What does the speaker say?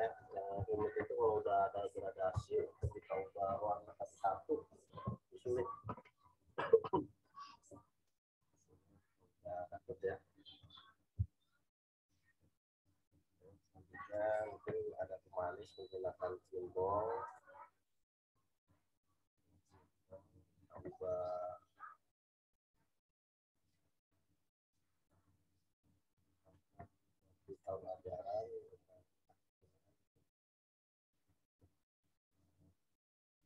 Yang rumit itu kalau udah ada gradasi, ketika udah warna satu sulit. Ya, takut ya. Selanjutnya mungkin ada pemanis menggunakan simbol. Di tahun ajaran